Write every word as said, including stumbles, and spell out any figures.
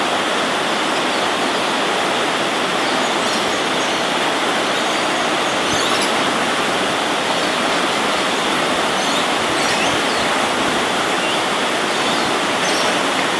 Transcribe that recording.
(no speech)